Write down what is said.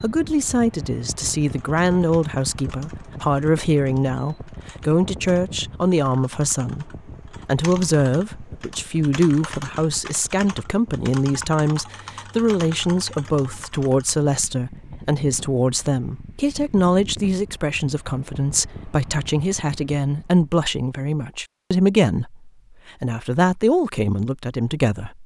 A goodly sight it is to see the grand old housekeeper, harder of hearing now, going to church on the arm of her son, and to observe, which few do, for the house is scant of company in these times, the relations of both towards Sir Leicester and his towards them. Kit acknowledged these expressions of confidence by touching his hat again and blushing very much at him again, and after that they all came and looked at him together.